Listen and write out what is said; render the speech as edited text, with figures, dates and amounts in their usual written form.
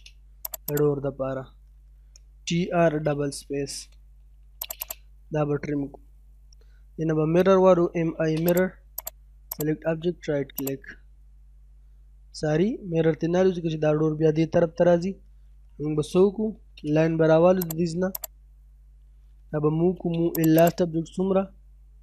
dapara TR double space da ba trim ko. Ina ba mirror waru MI mirror, select object, right click. Sorry mirror تنالو چې دا ډور بیا دې طرف ته راځي موږ به څه وکړو لاین به راوالو د دې نه دا به موو کو مو last object څومره